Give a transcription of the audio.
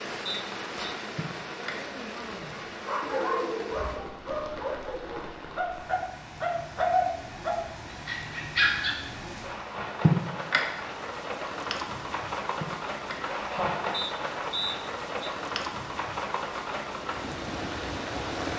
(no speech)